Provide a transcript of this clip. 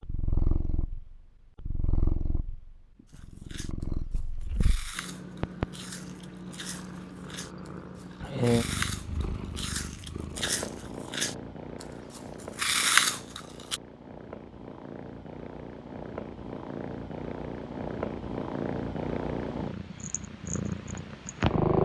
(no speech)